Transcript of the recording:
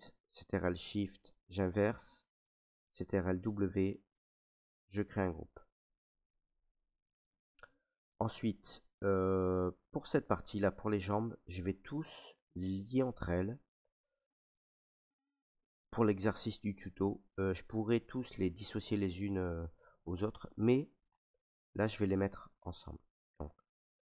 Shift, CTRL Shift, j'inverse, CTRL W, je crée un groupe. Ensuite, pour cette partie-là, pour les jambes, je vais tous les lier entre elles. Pour l'exercice du tuto, je pourrais tous les dissocier les unes aux autres, mais là, je vais les mettre ensemble. Donc,